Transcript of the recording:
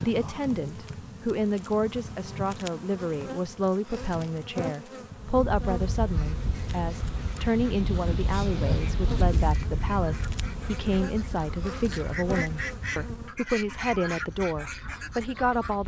The attendant, who in the gorgeous Estrato livery was slowly propelling the chair, pulled up rather suddenly, as, turning into one of the alleyways which led back to the palace, he came in sight of the figure of a woman, who put his head in at the door, but he got up all